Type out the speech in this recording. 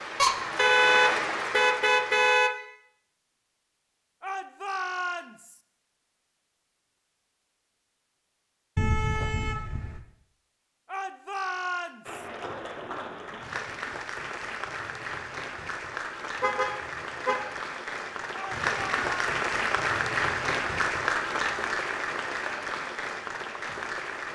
(no speech)